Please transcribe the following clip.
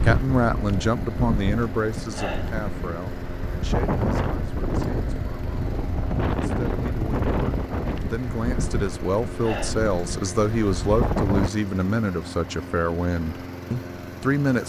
Captain Ratlin jumped upon the inner braces of the taffrail and shaded his eyes with his hands for a moment, steadily to windward, then glanced at his well-filled sails as though he was loath to lose even a minute of such a fair wind. 3 minutes